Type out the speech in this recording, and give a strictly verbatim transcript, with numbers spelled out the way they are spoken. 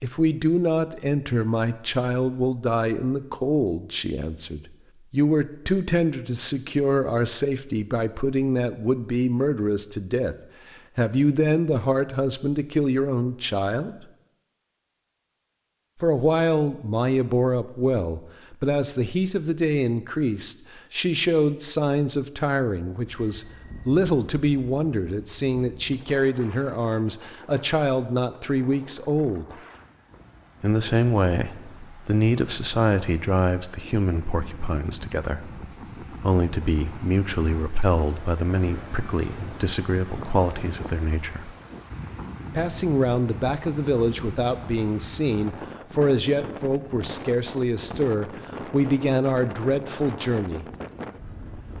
"If we do not enter, my child will die in the cold," she answered. "You were too tender to secure our safety by putting that would-be murderess to death. Have you then the heart, husband, to kill your own child?" For a while Maya bore up well, but as the heat of the day increased, she showed signs of tiring, which was little to be wondered at, seeing that she carried in her arms a child not three weeks old. In the same way, the need of society drives the human porcupines together, only to be mutually repelled by the many prickly, disagreeable qualities of their nature. Passing round the back of the village without being seen, for as yet folk were scarcely astir, we began our dreadful journey.